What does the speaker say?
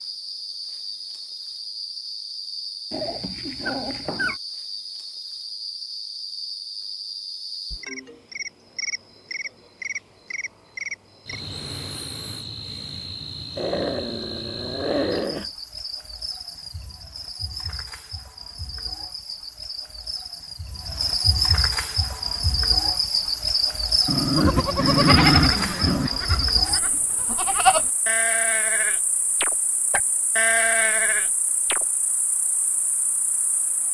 (no speech)